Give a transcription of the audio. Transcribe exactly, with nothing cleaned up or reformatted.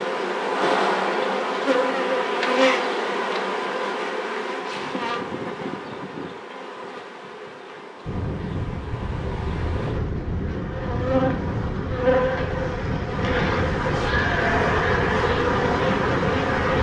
(no speech)